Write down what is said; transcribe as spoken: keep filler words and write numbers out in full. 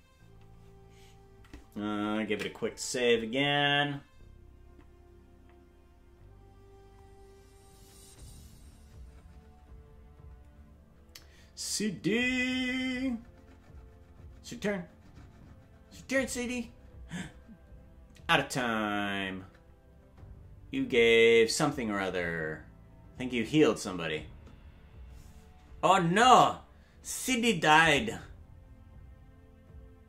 Uh, give it a quick save again. C D. It's your turn. It's your turn, C D. Out of time. You gave something or other. I think you healed somebody. Oh no! C D died.